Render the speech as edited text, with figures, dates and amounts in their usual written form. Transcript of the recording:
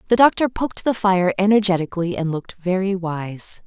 The doctor poked the fire energetically and looked very wise.